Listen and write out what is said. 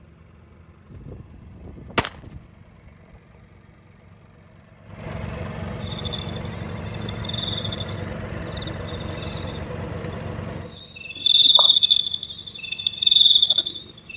(no speech)